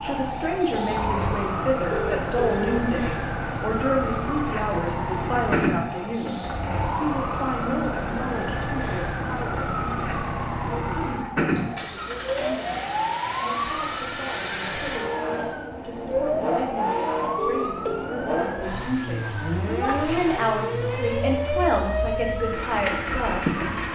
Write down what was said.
Should a stranger make his way thither at dull noonday, or during the sleepy hours of the silent afternoon, he will find no acknowledged temple of power and beauty, no hidden precipice of great grandeur, no tall facade and pillared towers to support the dignity of his graves of earthen and stone shapes. 10 hours of sleep, and 12 if I get a good tired spell.